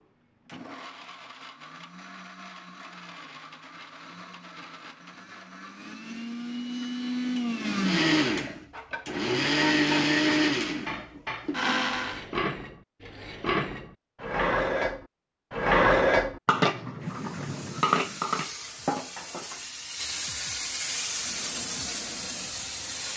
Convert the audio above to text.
(no speech)